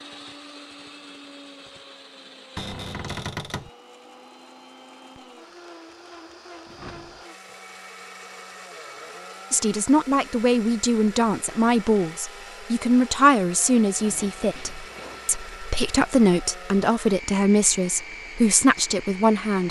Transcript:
Misty does not like the way we do and dance at my balls. You can retire as soon as you see fit. Picked up the note and offered it to her mistress, who snatched it with one hand